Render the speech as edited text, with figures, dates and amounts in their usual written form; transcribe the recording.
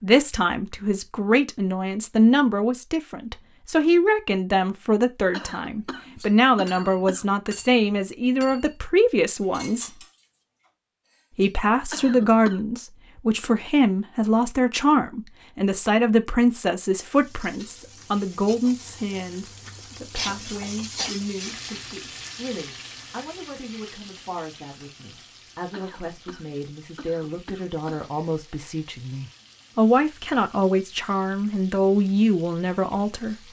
This time, to his great annoyance, the number was different, so he reckoned them for the third time, but now the number was not the same as either of the previous ones. He passed through the gardens, which for him had lost their charm, and the sight of the princess's footprints on the golden sand of the pathway renewed his grief. Really, I wonder whether you would come as far as that with me. As the request was made, Mrs. Dale looked at her daughter almost beseechingly. A wife cannot always charm, and though you will never alter,